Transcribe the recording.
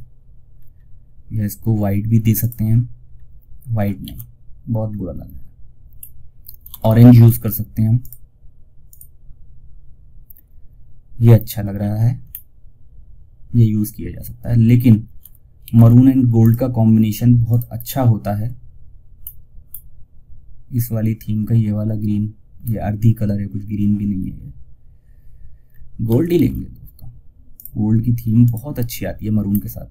या इसको वाइट भी दे सकते हैं, वाइट नहीं बहुत बुरा लग रहा है, ऑरेंज यूज कर सकते हैं हम, ये अच्छा लग रहा है, ये यूज किया जा सकता है। लेकिन मरून एंड गोल्ड का कॉम्बिनेशन बहुत अच्छा होता है। इस वाली थीम का ये वाला ग्रीन, ये अर्धी कलर है, कुछ ग्रीन भी नहीं है, ये गोल्ड ही लेंगे दोस्तों। गोल्ड की थीम बहुत अच्छी आती है मरून के साथ।